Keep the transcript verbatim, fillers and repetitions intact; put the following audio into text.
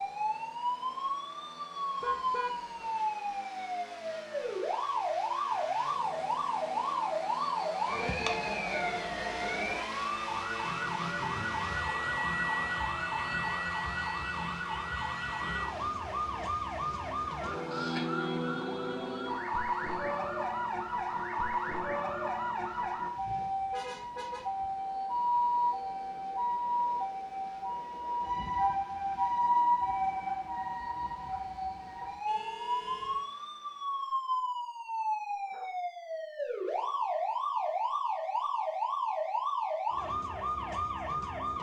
(no speech)